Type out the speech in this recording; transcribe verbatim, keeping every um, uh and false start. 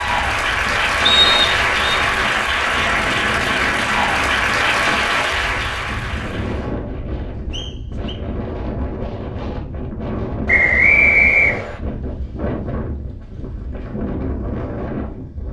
(no speech)